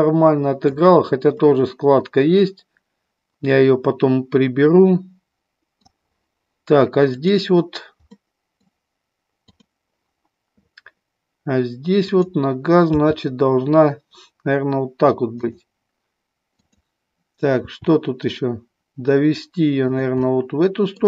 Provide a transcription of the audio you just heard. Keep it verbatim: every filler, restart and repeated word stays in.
Нормально отыграла, хотя тоже складка есть. Я ее потом приберу. Так, а здесь вот... А здесь вот нога, значит, должна, наверное, вот так вот быть. Так, что тут еще? Довести ее, наверное, вот в эту сторону.